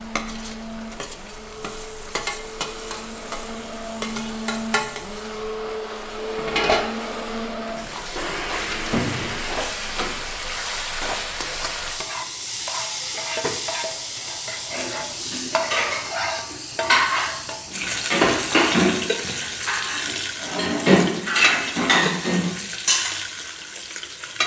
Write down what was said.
(no speech)